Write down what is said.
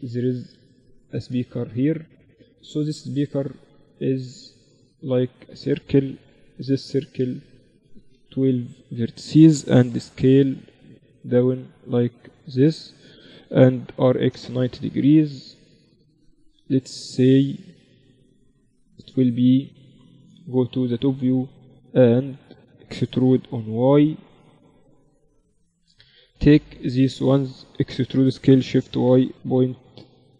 there is a speaker here. So this speaker is like a circle, this circle 12 vertices and scale down like this, and Rx 90 degrees. Let's say it will be go to the top view and extrude on Y. Take these ones, extrude scale shift Y, point